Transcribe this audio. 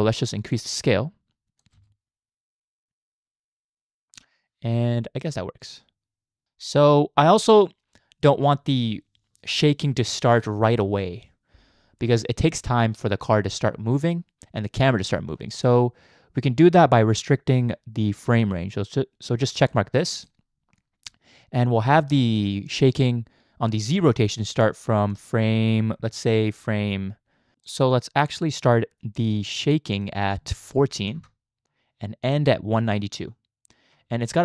let's just increase the scale. And I guess that works. So I also don't want the shaking to start right away because it takes time for the car to start moving and the camera to start moving. So we can do that by restricting the frame range. So just check mark this. And we'll have the shaking on the Z rotation start from frame, let's say frame. So let's actually start the shaking at 14 and end at 192. And it's got